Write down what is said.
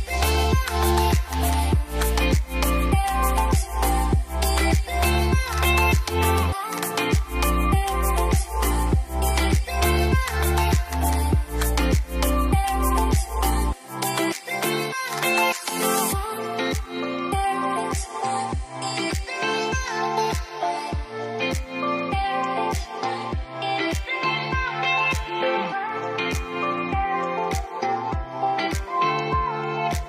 (no speech)